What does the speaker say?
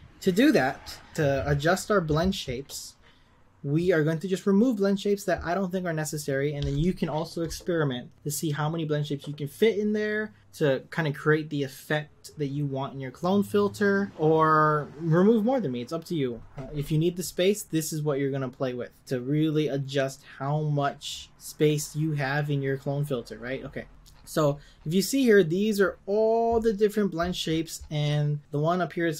To do that, to adjust our blend shapes, we are going to just remove blend shapes that I don't think are necessary, and then you can also experiment to see how many blend shapes you can fit in there to kind of create the effect that you want in your clone filter, or remove more than me. It's up to you. If you need the space, this is what you're going to play with to really adjust how much space you have in your clone filter, right? Okay. So if you see here, these are all the different blend shapes, and the one up here is